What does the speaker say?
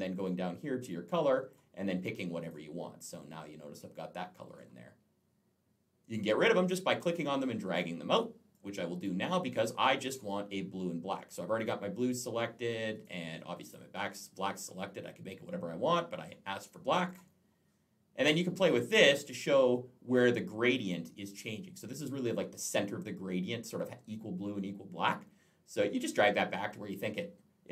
then going down here to your color, and then picking whatever you want. So now you notice I've got that color in there. You can get rid of them just by clicking on them and dragging them out, which I will do now because I just want a blue and black. So I've already got my blue selected, and obviously my black selected. I can make it whatever I want, but I asked for black. And then you can play with this to show where the gradient is changing. So this is really like the center of the gradient, sort of equal blue and equal black. So you just drag that back to where you think it